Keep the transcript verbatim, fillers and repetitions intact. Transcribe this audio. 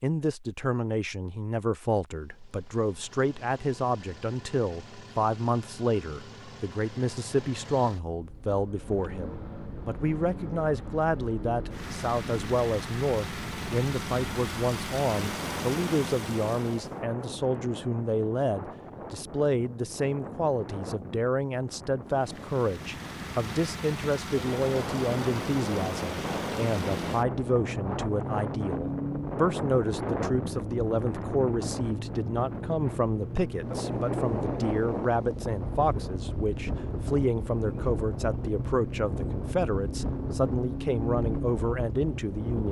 In this determination he never faltered, but drove straight at his object until, five months later, the great Mississippi stronghold fell before him. But we recognize gladly that, south as well as north, when the fight was once on, the leaders of the armies and the soldiers whom they led displayed the same qualities of daring and steadfast courage, of disinterested loyalty and enthusiasm, and of high devotion to an ideal. First notice the troops of the eleventh Corps received did not come from the pickets, but from the deer, rabbits, and foxes, which, fleeing from their coverts at the approach of the Confederates, suddenly came running over and into the Union